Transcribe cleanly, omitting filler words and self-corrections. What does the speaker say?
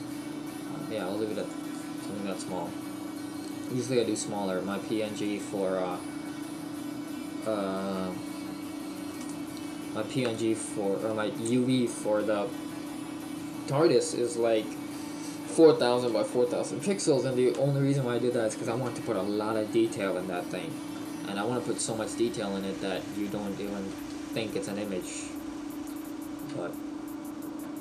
Yeah, I'll leave it at something that small. Usually I do smaller. My PNG for my UV for the TARDIS is like 4,000 by 4,000 pixels, and the only reason why I did that is because I want to put a lot of detail in that thing, and I want to put so much detail in it that you don't even think it's an image. But